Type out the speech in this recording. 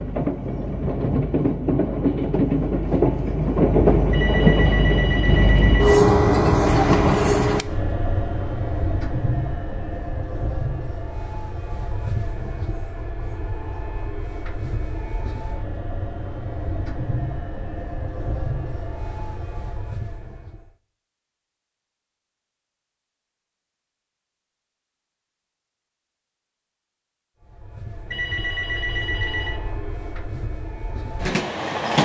(no speech)